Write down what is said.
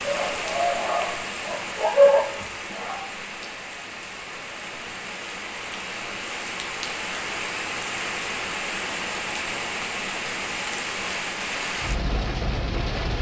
(no speech)